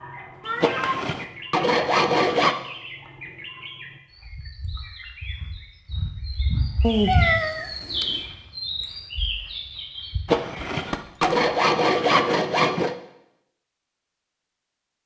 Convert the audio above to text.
(no speech)